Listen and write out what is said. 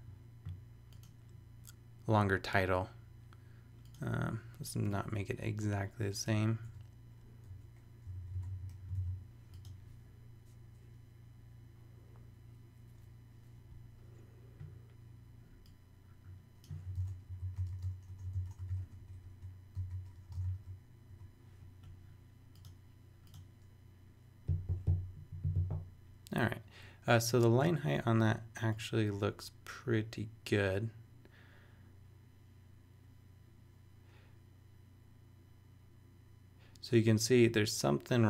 longer title. Let's not make it exactly the same. All right, so the line height on that actually looks pretty good. So you can see there's something